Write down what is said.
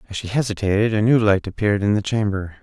As she hesitated, a new light appeared in the chamber.